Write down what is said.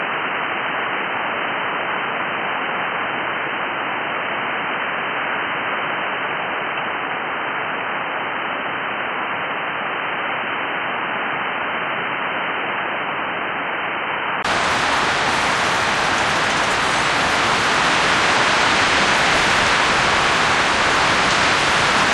(no speech)